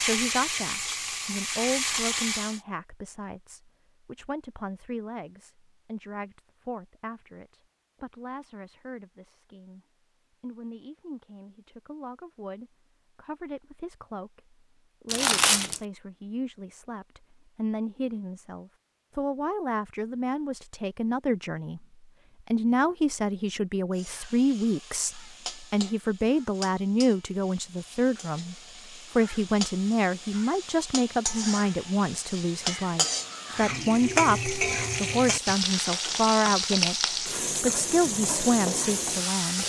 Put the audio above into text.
So he got that, and an old broken-down hack besides, which went upon 3 legs, and dragged the 4th after it. But Lazarus heard of this scheme, and when the evening came he took a log of wood, covered it with his cloak, laid it in the place where he usually slept, and then hid himself. So a while after the man was to take another journey, and now he said he should be away 3 weeks, and he forbade the lad anew to go into the 3rd room, for if he went in there he might just make up his mind at once to lose his life. At one drop, the horse found himself far out in it, but still he swam safe to land.